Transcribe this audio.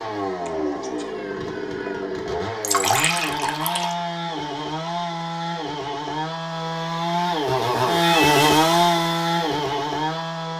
(no speech)